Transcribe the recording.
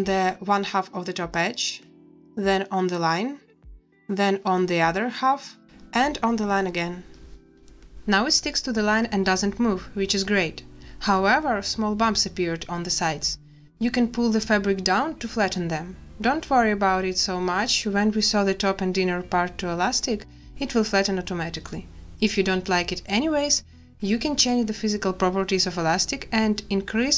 the one half of the top edge, then on the line, then on the other half, and on the line again. Now it sticks to the line and doesn't move, which is great. However, small bumps appeared on the sides. You can pull the fabric down to flatten them. Don't worry about it so much. When we sew the top and inner part to elastic, it will flatten automatically. If you don't like it anyways, you can change the physical properties of elastic and increase